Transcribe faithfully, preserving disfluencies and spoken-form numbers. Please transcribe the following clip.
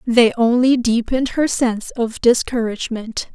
They only deepened her sense of discouragement.